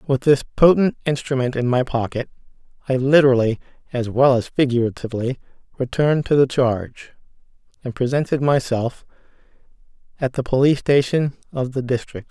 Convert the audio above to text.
With this potent instrument in my pocket, I literally, as well as figuratively, returned to the charge and presented myself at the police station of the district.